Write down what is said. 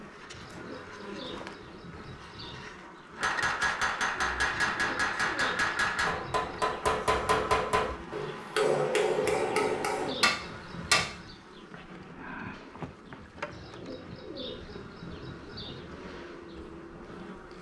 (no speech)